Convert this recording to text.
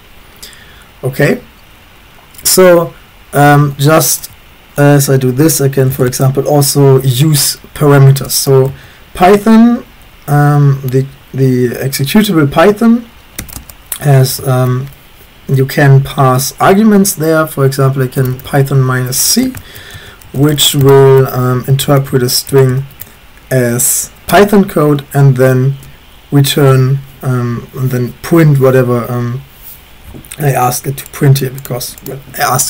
Okay, so just as I do this, I can, for example, also use parameters. So Python, the executable Python has you can pass arguments there. For example, I can Python -c, which will interpret a string as Python code and then return and then print whatever I ask it to print here, because well, I asked